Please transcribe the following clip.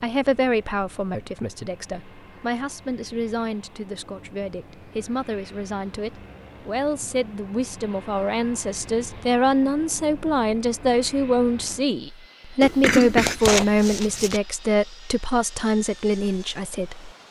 I have a very powerful motive, Mr. Dexter. My husband is resigned to the Scotch verdict. His mother is resigned to it. Well said the wisdom of our ancestors, there are none so blind as those who won't see. Let me go back for a moment, Mr. Dexter, to past times at Gleninch, I said.